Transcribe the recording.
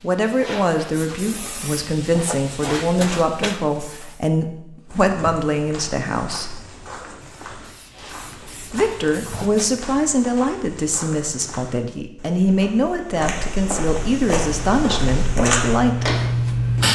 Whatever it was, the rebuke was convincing, for the woman dropped her hoe and went mumbling into the house. Victor was surprised and delighted to see Mrs. Pontellier, and he made no attempt to conceal either his astonishment or his delight.